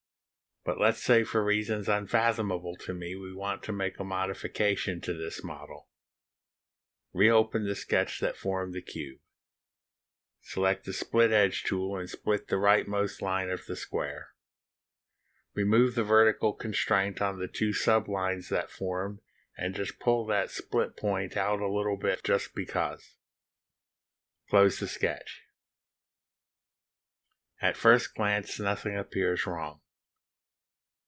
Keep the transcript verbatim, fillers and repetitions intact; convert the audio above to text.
But let's say for reasons unfathomable to me, we want to make a modification to this model. Reopen the sketch that formed the cube. Select the Split Edge tool and split the rightmost line of the square. Remove the vertical constraint on the two sublines that formed and just pull that split point out a little bit just because. Close the sketch. At first glance, nothing appears wrong.